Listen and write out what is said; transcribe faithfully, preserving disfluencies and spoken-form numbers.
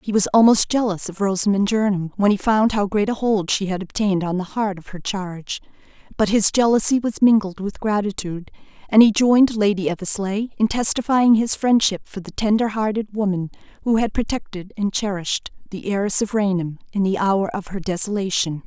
He was almost jealous of Rosamond Jernam when he found how great a hold she had obtained on the heart of her charge. But his jealousy was mingled with gratitude, and he joined Lady Eversleigh in testifying his friendship for the tender-hearted woman who had protected and cherished the heiress of Raynham in the hour of her desolation.